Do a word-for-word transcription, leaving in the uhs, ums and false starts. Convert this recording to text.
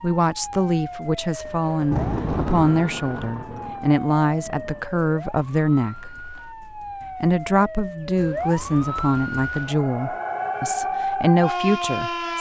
We watch the leaf which has fallen upon their shoulder, and it lies at the curve of their neck, and a drop of dew glistens upon it like a jewel, and no future